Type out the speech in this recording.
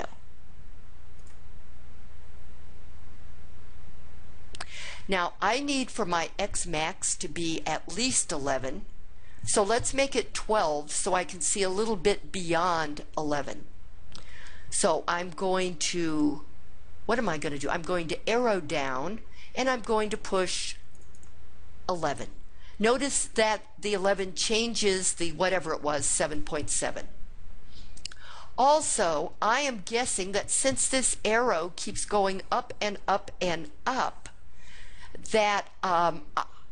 Now I need for my X max to be at least 11, so let's make it 12 so I can see a little bit beyond 11. So I'm going to, what am I going to do? I'm going to arrow down and I'm going to push 11. Notice that the 11 changes the whatever it was, 7.7. Also, I am guessing that since this arrow keeps going up and up and up, that